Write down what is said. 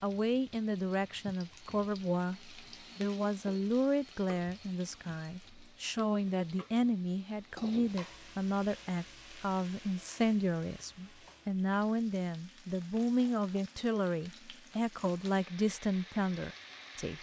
Away in the direction of Courbevoie there was a lurid glare in the sky, showing that the enemy had committed another act of incendiarism, and now and then the booming of artillery echoed like distant thunder.